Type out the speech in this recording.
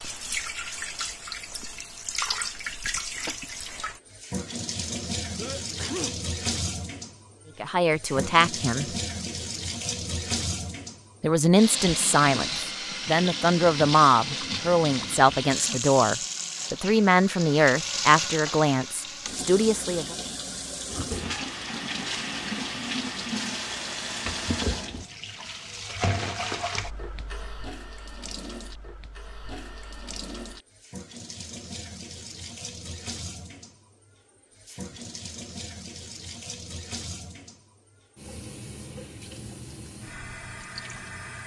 Make a hire to attack him. There was an instant silence, then the thunder of the mob, hurling itself against the door. The three men from the earth, after a glance, studiously avoided.